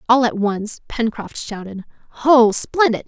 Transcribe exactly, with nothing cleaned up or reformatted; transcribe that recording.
All at once, Pencroft shouted, "Oh, splendid!